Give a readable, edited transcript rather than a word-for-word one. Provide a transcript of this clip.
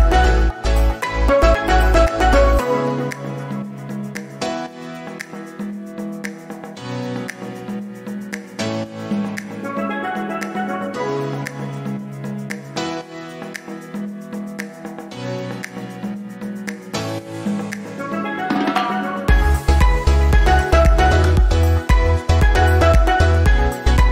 (no speech)